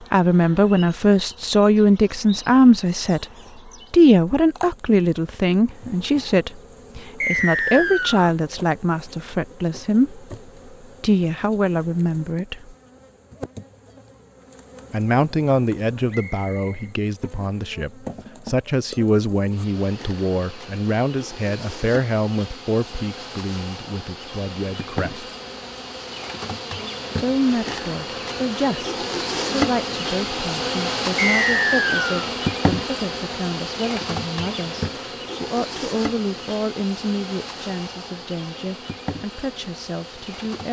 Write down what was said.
I remember when I first saw you in Dixon's arms, I said, 'Dear, what an ugly little thing!' And she said, 'It's not every child that's like Master Fred, bless him.' Dear, how well I remember it." And mounting on the edge of the barrow, he gazed upon the ship, such as he was when he went to war, and round his head a fair helm with 4 peaks gleamed with its blood-red crest. So natural, so just, so right to both parties, that Margaret felt as if, comforted the Count as well as her mothers, she ought to overlook all intermediate chances of danger, and pledge herself to do